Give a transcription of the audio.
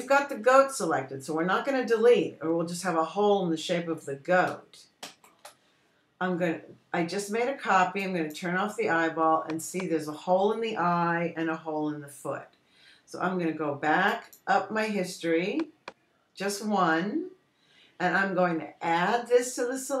We've got the goat selected, so we're not going to delete, or we'll just have a hole in the shape of the goat. I just made a copy. I'm going to turn off the eyeball and see there's a hole in the eye and a hole in the foot. So I'm going to go back up my history, just one, and I'm going to add this to the selection.